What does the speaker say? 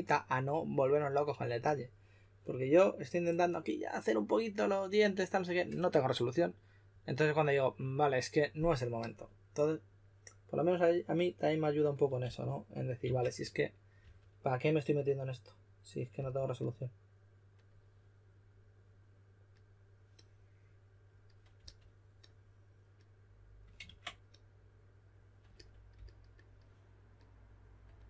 a no volvernos locos con el detalle. Porque yo estoy intentando aquí ya hacer un poquito los dientes, tal, no sé qué, no tengo resolución. Entonces cuando digo, vale, es que no es el momento. Entonces, por lo menos a mí también me ayuda un poco en eso, ¿no? En decir, vale, si es que, ¿para qué me estoy metiendo en esto? Si es que no tengo resolución.